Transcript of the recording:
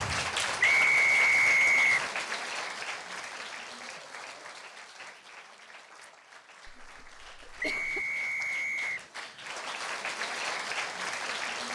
(no speech)